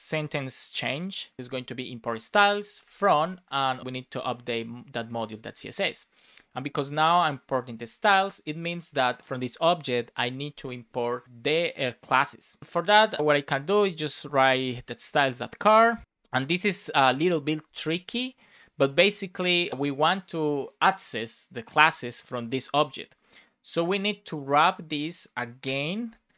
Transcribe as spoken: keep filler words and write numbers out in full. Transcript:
sentence change is going to be import styles from, and we need to update that module.css. And because now I'm importing the styles, it means that from this object, I need to import the uh, classes. For that, what I can do is just write that styles.car. And this is a little bit tricky, but basically we want to access the classes from this object. So we need to wrap this again